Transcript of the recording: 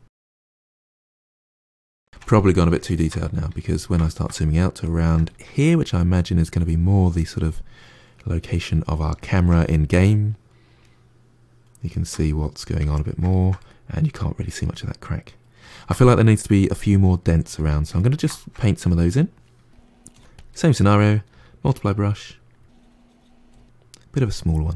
Probably gone a bit too detailed now, because when I start zooming out to around here, which I imagine is going to be more the sort of location of our camera in game, you can see what's going on a bit more, and you can't really see much of that crack. I feel like there needs to be a few more dents around, so I'm going to just paint some of those in. Same scenario, multiply brush, bit of a smaller one.